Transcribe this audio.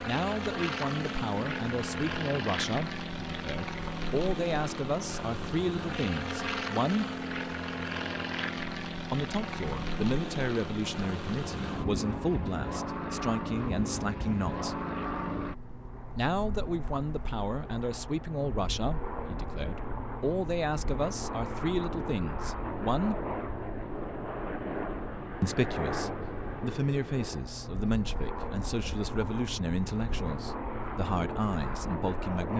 Now that we've won the power and are sweeping all Russia, all they ask of us are 3 little things. 1. On the top floor, the Military Revolutionary Committee was in full blast, striking and slacking not. Now that we've won the power and are sweeping all Russia, he declared, all they ask of us are 3 little things. 1. Conspicuous. The familiar faces of the Menshevik and Socialist Revolutionary intellectuals, the hard eyes and bulky magnificence